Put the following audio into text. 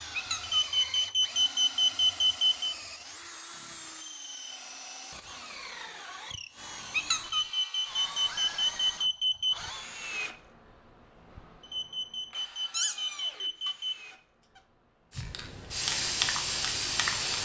(no speech)